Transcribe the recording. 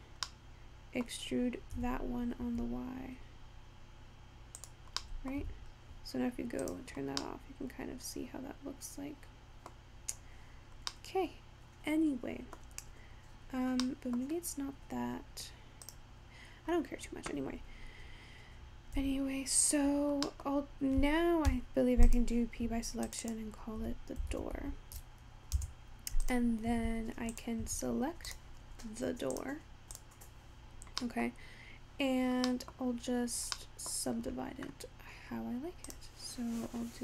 extrude that one on the Y, right? So now if you go and turn that off, you can kind of see how that looks like. Okay, anyway, but maybe it's not that, I don't care too much anyway. Anyway, so now I believe I can do P by selection and call it the door. And then I can select the door. Okay, and I'll just subdivide it how I like it. So I'll do